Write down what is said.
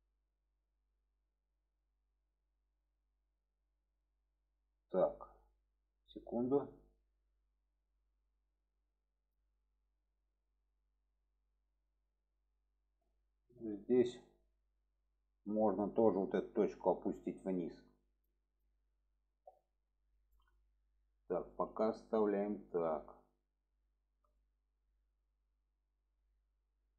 Так, секунду. Здесь можно тоже вот эту точку опустить вниз. Так, пока оставляем так.